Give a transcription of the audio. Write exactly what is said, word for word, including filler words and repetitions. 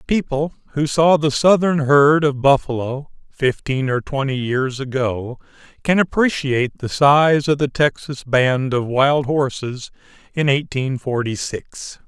People who saw the southern herd of buffalo fifteen or twenty years ago can appreciate the size of the Texas band of wild horses in eighteen forty-six.